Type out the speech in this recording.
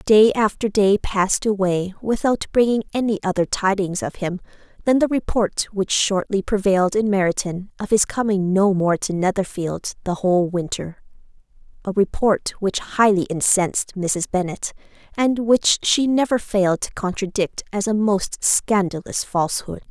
Day after day passed away without bringing any other tidings of him than the report which shortly prevailed in Meryton of his coming no more to Netherfield the whole winter. A report which highly incensed Mrs. Bennet, and which she never failed to contradict as a most scandalous falsehood.